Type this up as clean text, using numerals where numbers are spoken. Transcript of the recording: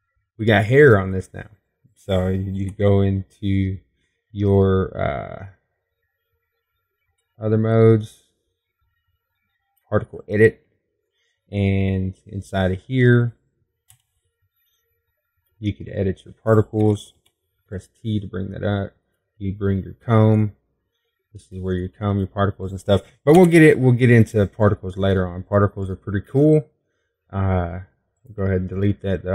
we got hair on this now. So you go into your other modes, particle edit, and inside of here you could edit your particles. Press T to bring that up. You bring your comb. This is where you comb your particles and stuff. But we'll get into particles later on. Particles are pretty cool. We'll go ahead and delete that though.